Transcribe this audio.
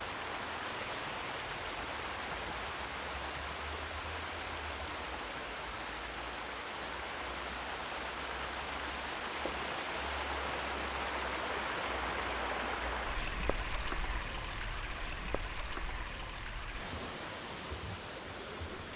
(no speech)